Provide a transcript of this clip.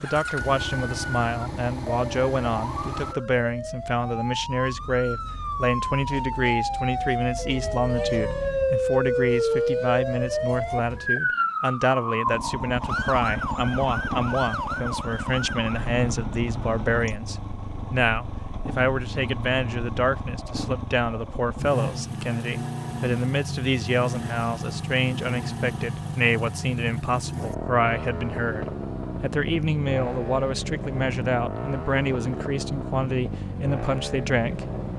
The doctor watched him with a smile, and while Joe went on, he took the bearings and found that the missionary's grave lay in 22 degrees 23 minutes east longitude and 4 degrees 55 minutes north latitude. Undoubtedly, that supernatural cry, "À moi, comes from a Frenchman in the hands of these barbarians. Now, if I were to take advantage of the darkness to slip down to the poor fellow," said Kennedy, but in the midst of these yells and howls, a strange, unexpected, nay, what seemed an impossible, cry had been heard. At their evening meal, the water was strictly measured out, and the brandy was increased in quantity in the punch they drank.